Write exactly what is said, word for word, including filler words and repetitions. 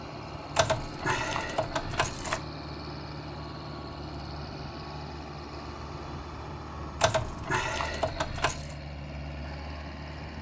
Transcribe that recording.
(no speech)